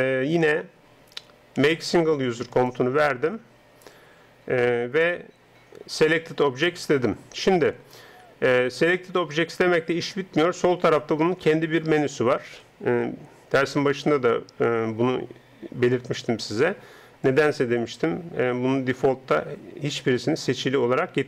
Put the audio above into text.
Yine make single user komutunu verdim ve selected objects dedim. Şimdi selected objects demekle iş bitmiyor. Sol tarafta bunun kendi bir menüsü var. Dersin başında da bunu belirtmiştim size. Nedense demiştim bunun default'ta hiçbirisini seçili olarak